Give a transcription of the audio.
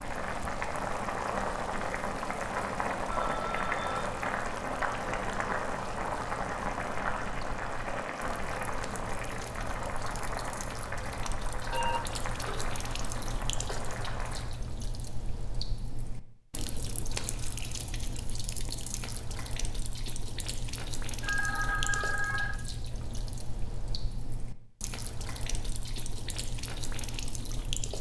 (no speech)